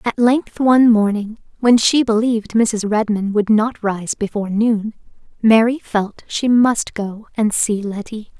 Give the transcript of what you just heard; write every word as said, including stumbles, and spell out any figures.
At length one morning, when she believed Missus Redmond would not rise before noon, Mary felt she must go and see Letty.